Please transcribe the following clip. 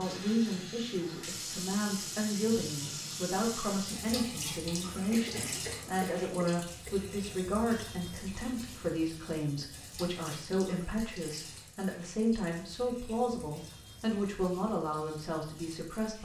Union issues commands unwilling without promising anything to the incarnation, and, as it were, with disregard and contempt for these claims, which are so impetuous and at the same time so plausible, and which will not allow themselves to be suppressed